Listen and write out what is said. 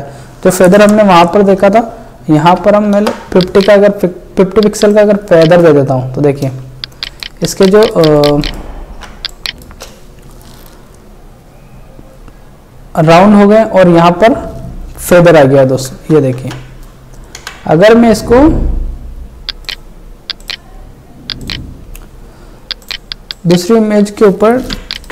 तो फेदर हमने वहां पर देखा था, यहाँ पर हम 50 का अगर 50 पिक्सल का अगर फेदर दे देता हूँ तो देखिए इसके जो राउंड हो गए और यहाँ पर फेदर आ गया दोस्तों। ये देखिए अगर मैं इसको दूसरी इमेज के ऊपर